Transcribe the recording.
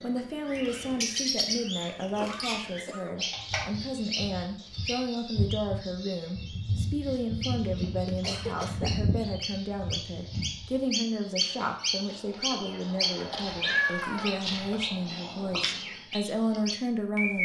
When the family was sound asleep at midnight, a loud crash was heard, and Cousin Anne, throwing open the door of her room, speedily informed everybody in the house that her bed had come down with her, giving her nerves a shock from which they probably would never recover. With eager admiration in her voice, as Eleanor turned around on